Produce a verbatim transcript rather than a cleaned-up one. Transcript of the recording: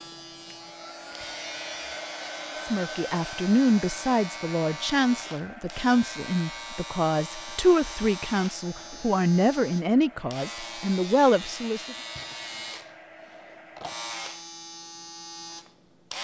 Smirky afternoon. Besides the Lord Chancellor, the counsel in the cause, two or three counsel who are never in any cause, and the well of solicitors.